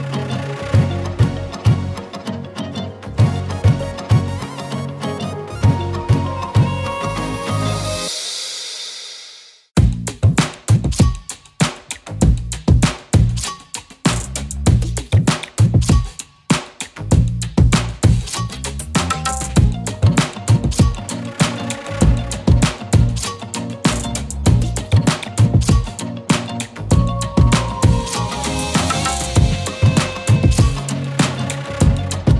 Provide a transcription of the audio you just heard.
(no speech)